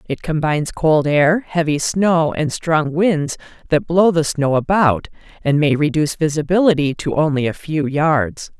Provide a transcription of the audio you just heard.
It combines cold air, heavy snow, and strong winds that blow the snow about and may reduce visibility to only a few yards.